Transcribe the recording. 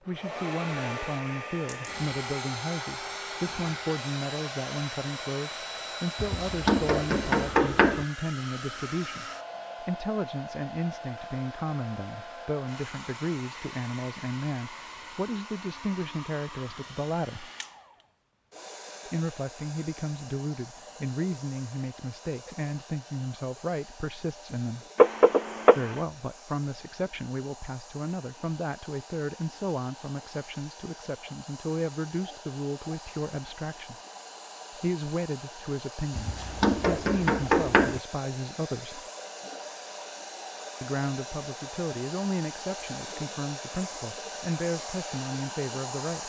We should see one man plowing the field, another building houses, this one forging metals, that one cutting clothes, and still others storing the products and superintending the distribution. Intelligence and instinct being common then, though in different degrees, to animals and man, what is the distinguishing characteristic of the latter? In reflecting, he becomes deluded. In reasoning, he makes mistakes, and, thinking himself right, persists in them. Very well, but from this exception we will pass to another, from that to a third, and so on from exceptions to exceptions, until we have reduced the rule to a pure abstraction. He is wedded to his opinions. He esteems himself and despises others. The ground of public utility is only an exception which confirms the principle, and bears testimony in favor of the right.